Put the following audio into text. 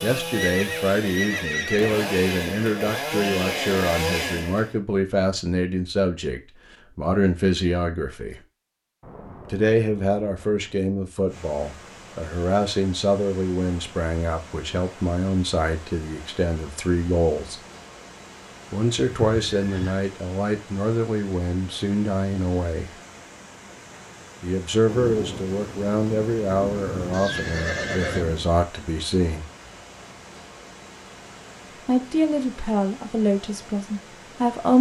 Yesterday, Friday evening, Taylor gave an introductory lecture on his remarkably fascinating subject, modern physiography. Today have had our first game of football. A harassing southerly wind sprang up, which helped my own side to the extent of 3 goals. Once or twice in the night, a light northerly wind soon dying away. The observer is to look round every hour or oftener if there is aught to be seen. My dear little pearl of a lotus blossom, I have only